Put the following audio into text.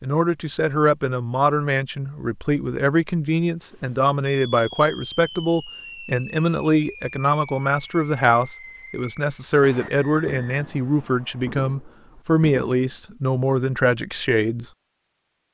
in order to set her up in a modern mansion, replete with every convenience and dominated by a quite respectable and eminently economical master of the house, it was necessary that Edward and Nancy Rufford should become, for me at least, no more than tragic shades.